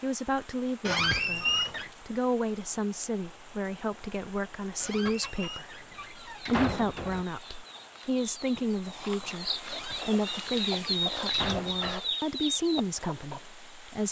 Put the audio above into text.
He was about to leave Williamsburg, to go away to some city where he hoped to get work on a city newspaper, and he felt grown up. He is thinking of the future and of the figure he will cut in the world, glad to be seen in his company, as